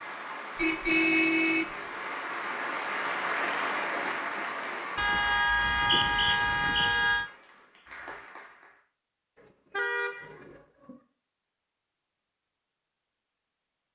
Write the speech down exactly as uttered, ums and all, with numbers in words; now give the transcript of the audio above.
(no speech)